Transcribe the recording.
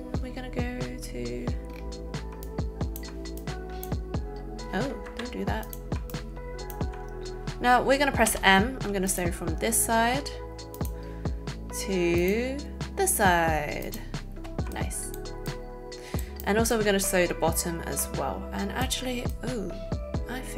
We're gonna go to, oh, don't do that. Now we're gonna press M. I'm gonna sew from this side to this side. Nice. And also we're gonna sew the bottom as well. And actually, oh, I think